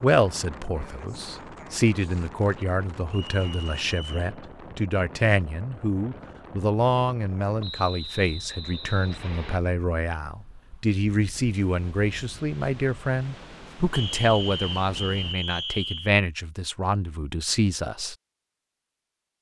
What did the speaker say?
"Well," said Porthos, seated in the courtyard of the Hôtel de la Chevrette, to D'Artagnan, who, with a long and melancholy face, had returned from the Palais Royal. "Did he receive you ungraciously, my dear friend?" "Who can tell whether Mazarin may not take advantage of this rendezvous to seize us?"